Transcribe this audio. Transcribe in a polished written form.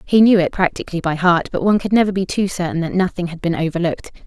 He knew it practically by heart, but one could never be too certain that nothing had been overlooked.